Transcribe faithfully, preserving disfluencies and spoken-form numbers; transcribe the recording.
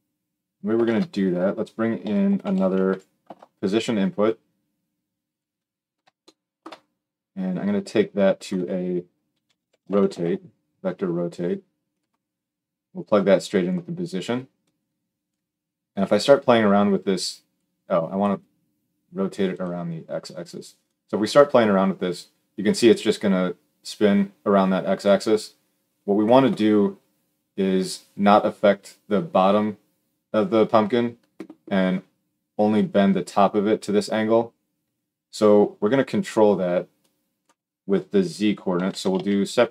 The way we're going to do that, let's bring in another position input. And I'm going to take that to a rotate, vector rotate. We'll plug that straight into the position. And if I start playing around with this, oh, I want to rotate it around the x-axis. So if we start playing around with this, you can see it's just going to spin around that x-axis. What we want to do is not affect the bottom of the pumpkin and only bend the top of it to this angle. So we're going to control that with the z coordinates. So we'll do separate